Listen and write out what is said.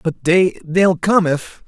But they'll come if